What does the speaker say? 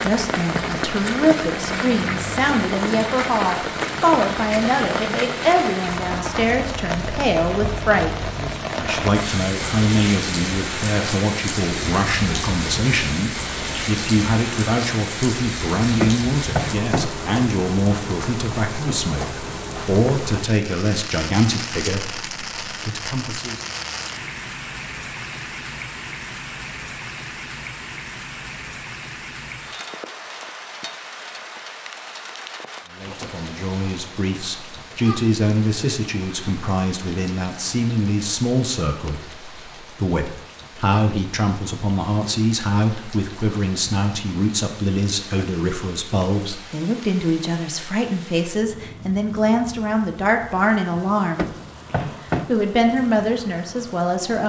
Just then a terrific scream sounded in the upper hall, followed by another that made everyone downstairs turn pale with fright. I'd like to know how many of you would care for what you call rational conversation if you had it without your filthy brandy and water, yes, and your more filthy tobacco smoke, or, to take a less gigantic figure, it compasses... upon the joys, griefs, duties and vicissitudes comprised within that seemingly small circle. The whip. How he tramples upon the heartsease, how, with quivering snout, he roots up lilies, odoriferous bulbs. They looked into each other's frightened faces, and then glanced around the dark barn in alarm. Who had been her mother's nurse as well as her